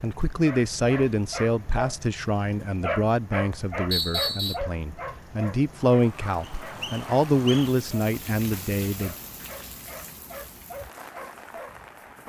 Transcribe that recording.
and quickly they sighted and sailed past his shrine and the broad banks of the river and the plain, and deep flowing Calpe, and all the windless night and the day they